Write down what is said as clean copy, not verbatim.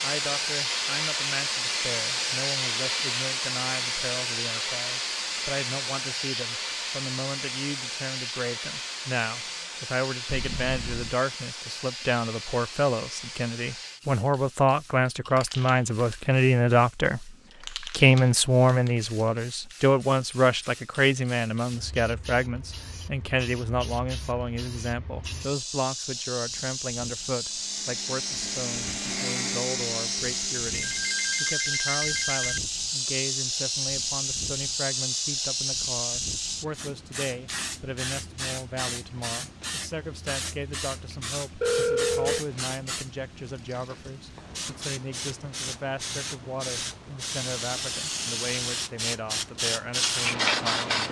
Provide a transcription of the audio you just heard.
Aye, Doctor, I am not the man to despair. No one was left ignorant to deny the perils of the enterprise. But I did not want to see them, from the moment that you determined to brave them. Now, if I were to take advantage of the darkness to slip down to the poor fellow, said Kennedy. One horrible thought glanced across the minds of both Kennedy and the doctor. Came and swam in these waters. Joe at once rushed like a crazy man among the scattered fragments, and Kennedy was not long in following his example. Those blocks which you are trampling underfoot, like worthless stones, contain gold ore of great purity. He kept entirely silent, and gazed incessantly upon the stony fragments heaped up in the car, worthless today, but of inestimable value tomorrow. This circumstance gave the doctor some hope, as it recalled to his mind the conjectures of geographers concerning the existence of a vast stretch of water in the center of Africa, and the way in which they made off that they are entertaining the